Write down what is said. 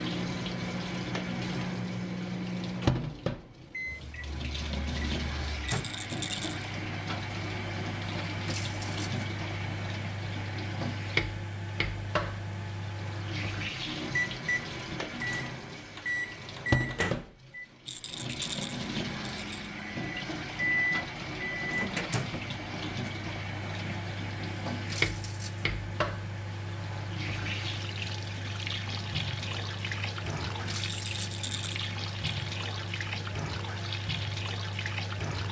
(no speech)